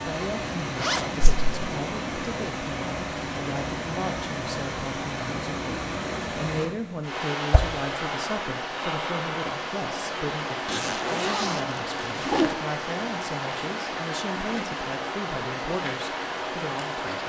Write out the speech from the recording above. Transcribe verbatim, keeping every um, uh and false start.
Kaya, mm, isa dyan sa private ticket, you know, arrived at the lodge and observed how things were to be. And later, when the caterers arrived for the supper, for the four hundred guests waiting for food, there wasn't that much food. Raphael and sandwiches, and the champagne supplied free by the importers for their advertisement.